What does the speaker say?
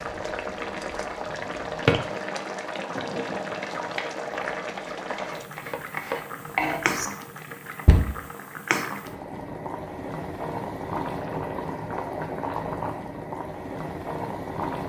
(no speech)